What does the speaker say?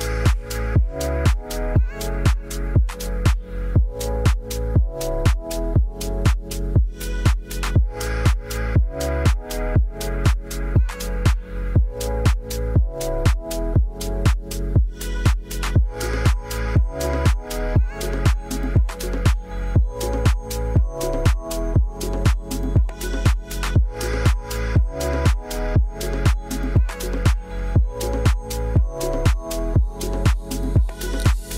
(no speech)